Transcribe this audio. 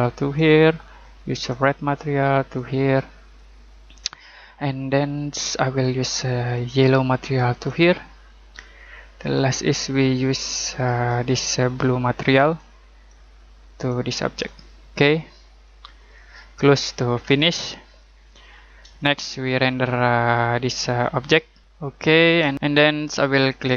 to here, use a red material to here, and then I will use yellow material to here. The last is we use this blue material to this object. Okay, close to finish. Next we render this object. Okay, and then I will click